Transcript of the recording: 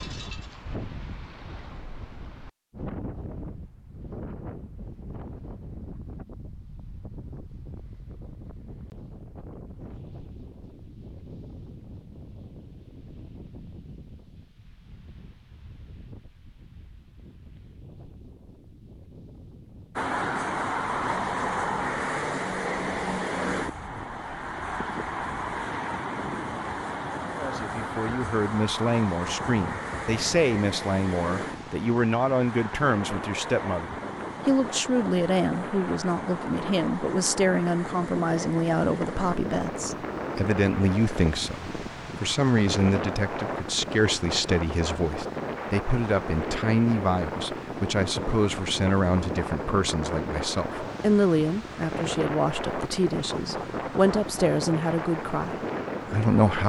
You heard Miss Langmore scream. They say, Miss Langmore, that you were not on good terms with your stepmother. He looked shrewdly at Anne, who was not looking at him, but was staring uncompromisingly out over the poppy beds. Evidently you think so. For some reason, the detective could scarcely steady his voice. They put it up in tiny vials, which I suppose were sent around to different persons like myself. And Lillian, after she had washed up the tea dishes, went upstairs and had a good cry. I don't know how